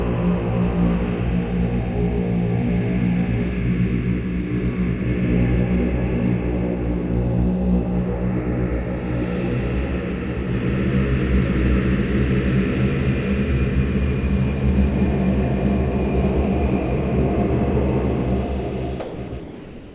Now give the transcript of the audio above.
(no speech)